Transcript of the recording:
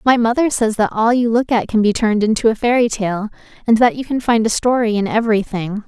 My mother says that all you look at can be turned into a fairy tale, and that you can find a story in everything.